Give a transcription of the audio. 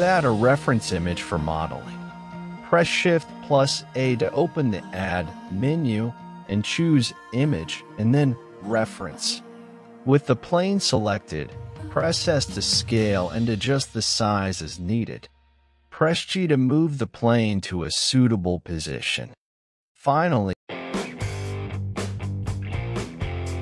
Add a reference image for modeling. Press Shift+A to open the Add menu and choose Image and then Reference. With the plane selected, press S to scale and adjust the size as needed. Press G to move the plane to a suitable position. Finally,